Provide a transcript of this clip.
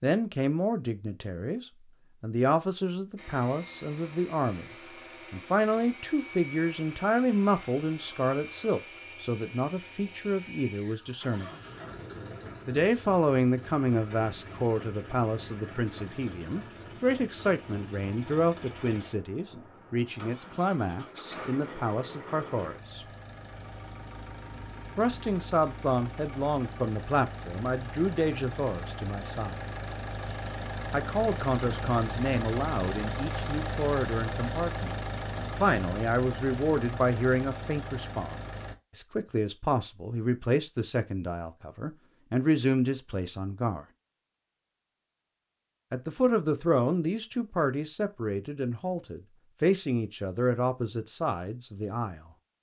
Then came more dignitaries, and the officers of the palace and of the army, and finally 2 figures entirely muffled in scarlet silk, so that not a feature of either was discernible. The day following the coming of Vascour to the palace of the Prince of Helium, great excitement reigned throughout the twin cities, reaching its climax in the palace of Carthoris. Thrusting Sabthon headlong from the platform, I drew Dejathoris to my side. I called Kontos Khan's name aloud in each new corridor and compartment. Finally, I was rewarded by hearing a faint response. As quickly as possible, he replaced the second dial cover and resumed his place on guard. At the foot of the throne, these 2 parties separated and halted, facing each other at opposite sides of the aisle.